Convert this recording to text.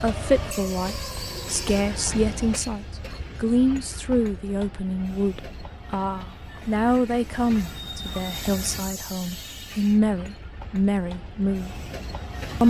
A fitful light, scarce yet in sight, gleams through the opening wood. Ah, now they come to their hillside home in merry, merry mood.